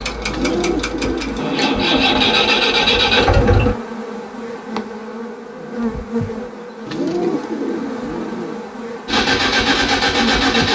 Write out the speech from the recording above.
(no speech)